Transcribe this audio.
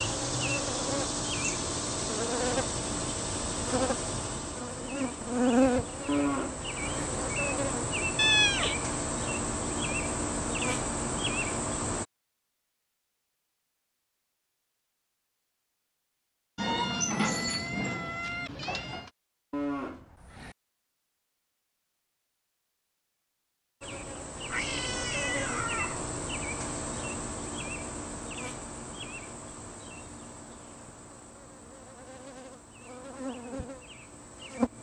(no speech)